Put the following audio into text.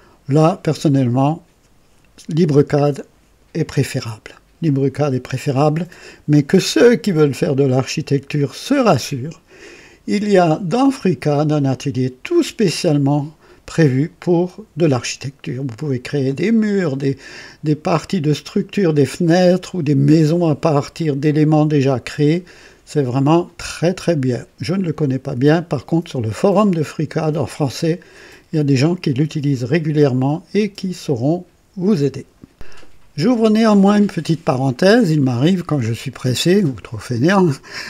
Là, personnellement, LibreCAD est préférable. LibreCAD est préférable, mais que ceux qui veulent faire de l'architecture se rassurent. Il y a dans FreeCAD un atelier tout spécialement prévu pour de l'architecture. Vous pouvez créer des murs, des parties de structure, des fenêtres ou des maisons à partir d'éléments déjà créés. C'est vraiment très très bien. Je ne le connais pas bien, par contre sur le forum de FreeCAD en français, il y a des gens qui l'utilisent régulièrement et qui sauront vous aider. J'ouvre néanmoins une petite parenthèse, il m'arrive quand je suis pressé ou trop fainéant